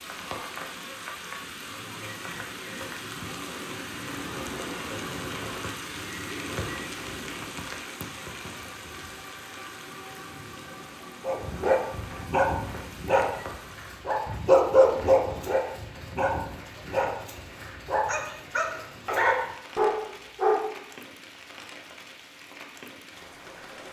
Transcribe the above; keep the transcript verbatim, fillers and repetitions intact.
(no speech)